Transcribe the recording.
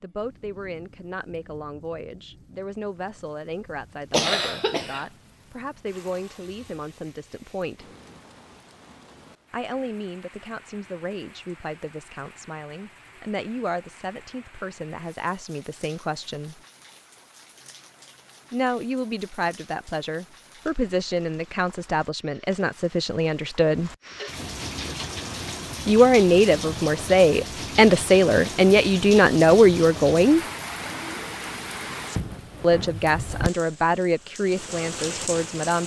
The boat they were in could not make a long voyage. There was no vessel at anchor outside the harbor, he thought. Perhaps they were going to leave him on some distant point. "I only mean that the Count seems the rage," replied the Viscount, smiling, "and that you are the 17th person that has asked me the same question. No, you will be deprived of that pleasure. Her position in the Count's establishment is not sufficiently understood. You are a native of Marseille, and a sailor, and yet you do not know where you are going?" Village of guests under a battery of curious glances towards Madame